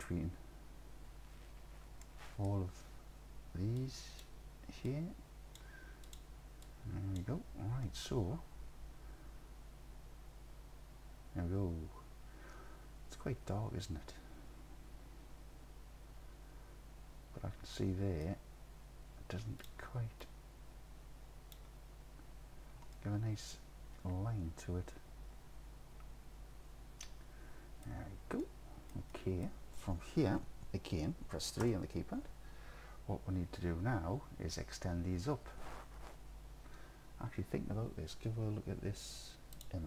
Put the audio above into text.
between all of these here. There we go. Alright, so there we go. It's quite dark, isn't it? But I can see there it doesn't quite give a nice line to it. There we go. Okay, from here again, press 3 on the keypad. What we need to do now is extend these up. Actually, thinking about this, give a look at this